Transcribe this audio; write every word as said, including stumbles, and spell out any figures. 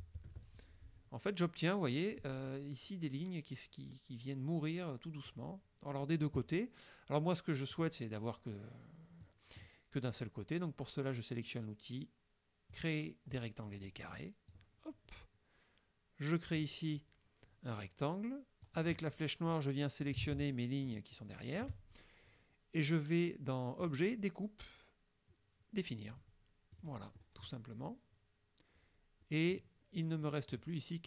En fait, j'obtiens, vous voyez, euh, ici des lignes qui, qui, qui viennent mourir tout doucement, alors des deux côtés. Alors moi, ce que je souhaite, c'est d'avoir que, que d'un seul côté. Donc pour cela, je sélectionne l'outil, créer des rectangles et des carrés. Hop. Je crée ici un rectangle. Avec la flèche noire, je viens sélectionner mes lignes qui sont derrière. Et je vais dans Objet, Découpe, Définir. Voilà, tout simplement. Et il ne me reste plus ici